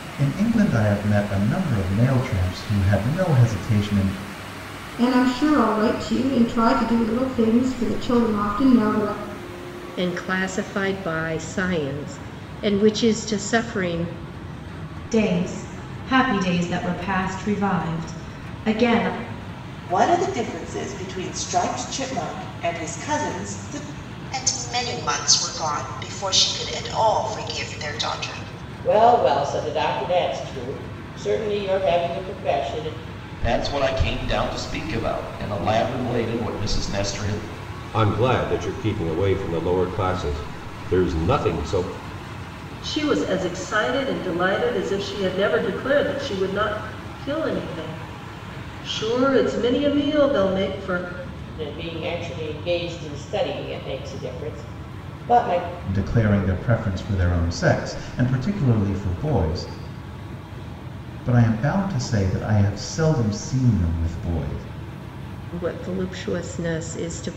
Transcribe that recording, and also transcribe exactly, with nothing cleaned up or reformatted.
In England I have met a number of mail tramps who had no hesitation in... And I'm sure I'll write to you and try to do little things for the children often now that I... And classified by science, and which is to suffering. Days, happy days that were past revived. Again. What are the differences between Striped Chipmunk and his cousins? The... And many months were gone before she could at all forgive their daughter. Well, well, said the doctor, that's true. Certainly you're having a profession. That's what I came down to speak about, and elaborated what Missus Nestor had. I'm glad that you're keeping away from the lower classes. There's nothing so... She was as excited and delighted as if she had never declared that she would not kill anything. Sure, it's many a meal they'll make for... And being actually engaged in studying it makes a difference. But my... Declaring their preference for their own sex, and particularly for boys. But I am bound to say that I have seldom seen them with boys. What voluptuousness is to